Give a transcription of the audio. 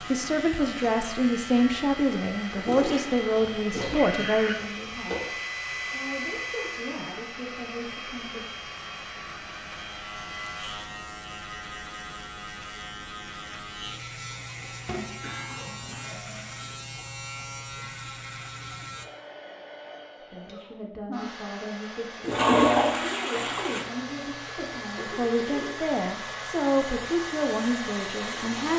His servant was dressed in the same shabby way, and the horses they rode were the sport of every neighboring house. I don't feel glad if you're ever to come to what you had done your father he could see. No, please, I'm having such a time before we get there. So, Patrizio won his wager and had